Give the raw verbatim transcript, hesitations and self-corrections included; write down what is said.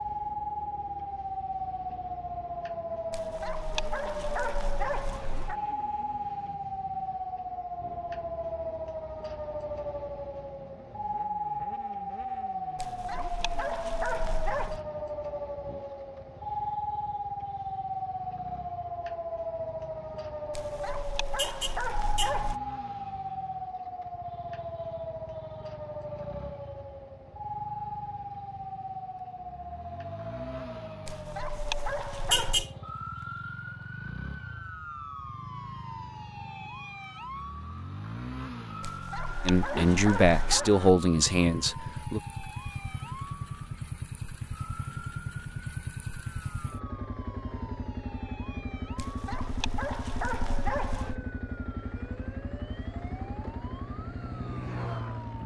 And, and drew back, still holding his hands. Look.